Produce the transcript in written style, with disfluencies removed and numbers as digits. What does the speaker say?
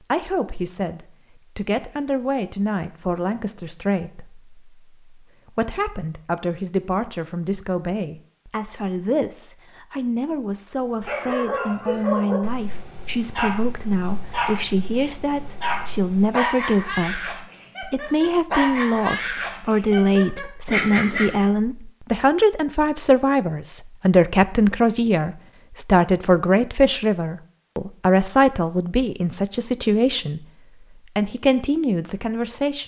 I hope, he said, to get underway tonight for Lancaster Strait. What happened after his departure from Disco Bay? As for this, I never was so afraid in all my life. She's provoked now. If she hears that, she'll never forgive us. It may have been lost or delayed, said Nancy Ellen. The 105 survivors, under Captain Crozier, started for Great Fish River. A recital would be in such a situation, and he continued the conversation.